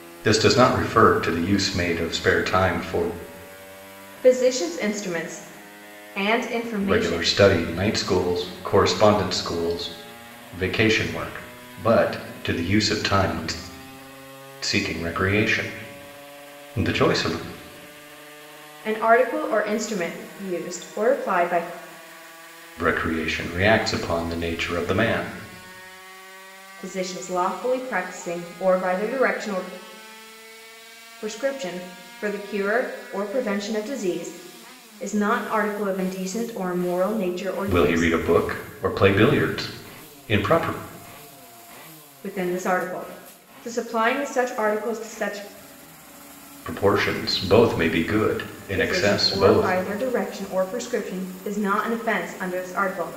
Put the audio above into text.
This does not refer to the use made of spare time for physician's instruments and information, regular study, night schools, correspondence schools, vacation work, but to the use of time seeking recreation. The choice of an article or instrument used or applied by recreation reacts upon the nature of the man. Physicians lawfully practicing or by their direction or prescription for the cure or prevention of disease is not an article of indecent or immoral nature or use. Will he read a book or play billiards? Improper. Within this article. The supplying of such articles to such proportions, both may be good. In excess, both by their direction or prescription is not an offense under this article.